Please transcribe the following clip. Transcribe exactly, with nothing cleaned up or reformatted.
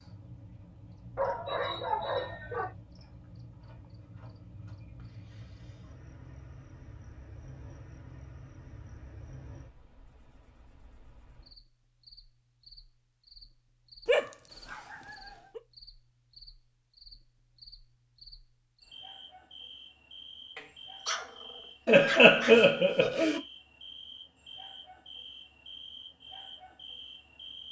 (no speech)